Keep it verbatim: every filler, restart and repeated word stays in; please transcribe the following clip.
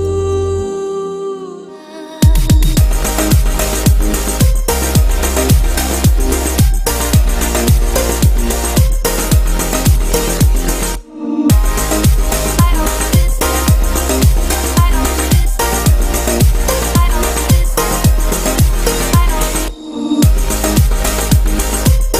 (no speech)